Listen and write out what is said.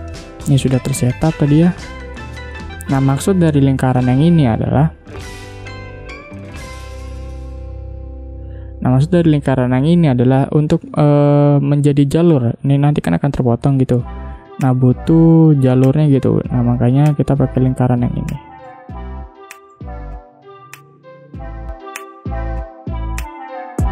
Ini sudah tersetup tadi ya. Nah, maksud dari lingkaran yang ini adalah untuk menjadi jalur. Ini nanti kan akan terpotong gitu. Nah, butuh jalurnya gitu. Nah, makanya kita pakai lingkaran yang ini.